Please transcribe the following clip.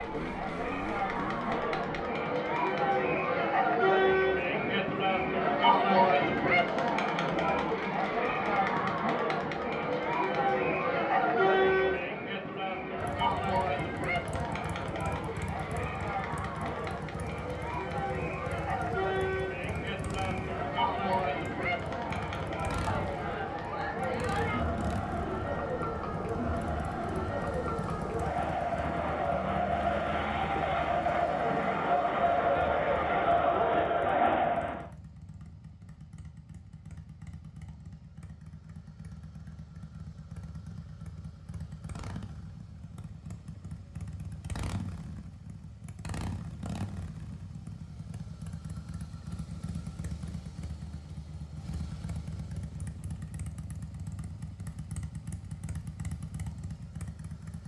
(no speech)